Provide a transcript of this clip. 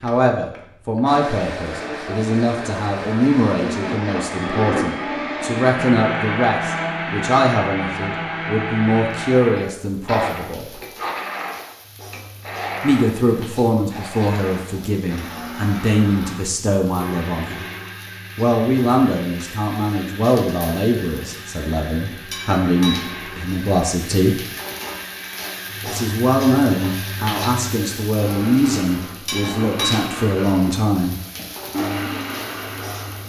However, for my purpose, it is enough to have enumerated the most important. To reckon up the rest, which I have omitted, would be more curious than profitable. Me go through a performance before her of forgiving and deigning to bestow my love on her. Well, we landowners can't manage well with our labourers, said Levin, handing him a glass of tea. It is well known how askance the word reason was looked at for a long time.